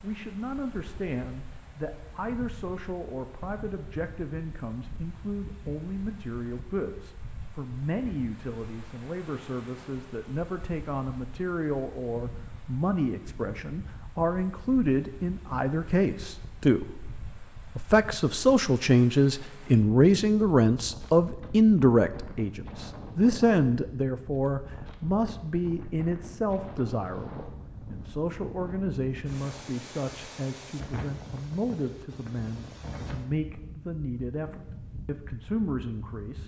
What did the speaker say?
We should not understand that either social or private objective incomes include only material goods. For many utilities and labor services that never take on a material or money expression are included in either case. 2. Effects of social changes in raising the rents of indirect agents. This end, therefore, must be in itself desirable, and social organization must be such as to present a motive to the men to make the needed effort. If consumers increase,